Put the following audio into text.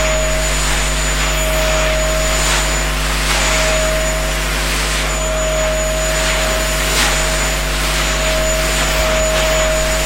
(no speech)